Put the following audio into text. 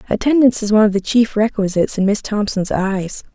Attendance is one of the chief requisites in Miss Thompson's eyes.